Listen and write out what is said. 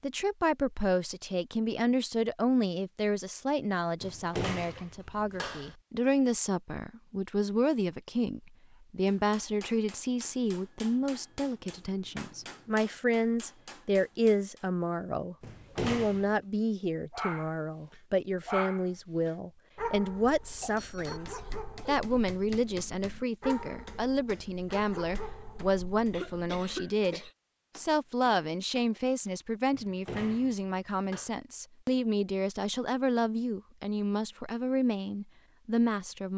The trip I propose to take can be understood only if there is a slight knowledge of South American topography. During the supper, which was worthy of a king, the ambassador treated C.C. with the most delicate attentions. My friends, there is a morrow. You will not be here tomorrow, but your families will. And what sufferings! That woman, religious and a free thinker, a libertine and gambler, was wonderful in all she did. Self-love and shamefacedness prevented me from using my common sense. Believe me, dearest, I shall ever love you, and you must forever remain the master of